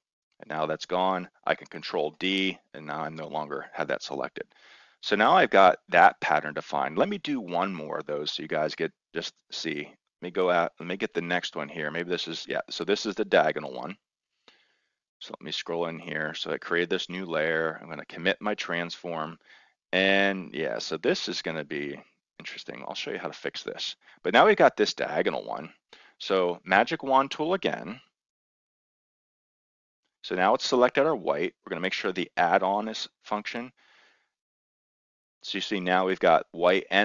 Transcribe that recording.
And now that's gone. I can Control D, and now I no longer have that selected. So now I've got that pattern defined. Let me do one more of those so you guys get just see. Let me go out. Let me get the next one here. Maybe this is, yeah. So this is the diagonal one. So let me scroll in here. So I created this new layer. I'm going to commit my transform. And yeah, so this is going to be interesting. I'll show you how to fix this. But now we've got this diagonal one. So magic wand tool again. So now it's selected our white. We're going to make sure the add-on is function. So you see now we've got white and